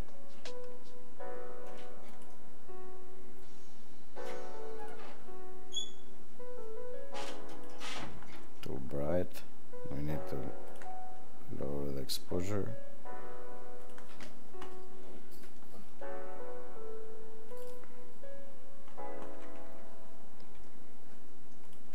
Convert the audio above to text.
Too bright. We need to lower the exposure.